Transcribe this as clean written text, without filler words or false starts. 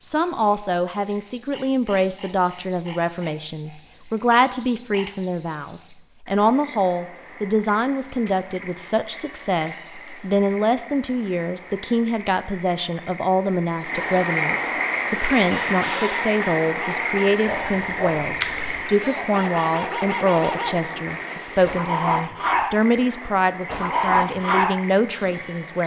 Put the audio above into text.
Some also, having secretly embraced the doctrine of the Reformation, were glad to be freed from their vows, and on the whole, the design was conducted with such success that in less than 2 years the king had got possession of all the monastic revenues. The prince, not 6 days old, was created Prince of Wales, Duke of Cornwall, and Earl of Chester. Had spoken to him. Dermody's pride was concerned in leaving no trace of his whereabouts.